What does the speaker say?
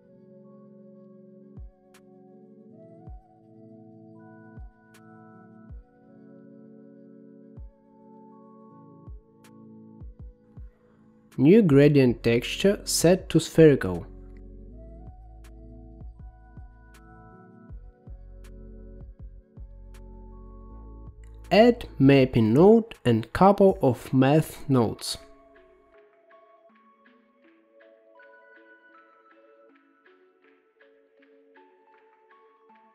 New gradient texture set to spherical. Add mapping node and couple of math nodes.